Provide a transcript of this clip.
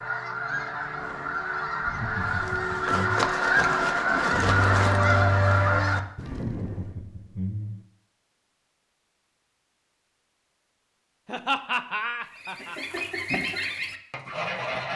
(no speech)